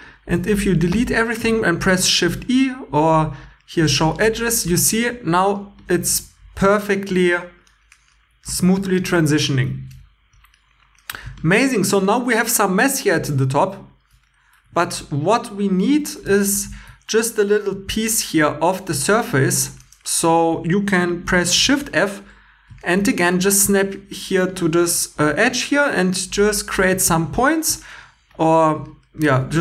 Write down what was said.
And if you delete everything and press Shift E or here show edges, you see now it's perfectly smoothly transitioning. Amazing. So now we have some mess here at the top, but what we need is just a little piece here of the surface. So you can press Shift F and again just snap here to this edge here and just create some points, or yeah, just